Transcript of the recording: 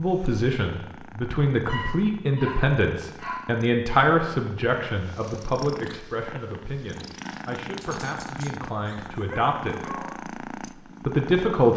position between the complete independence and the entire subjection of the public expression of opinion, I should perhaps be inclined to adopt it. But the difficulty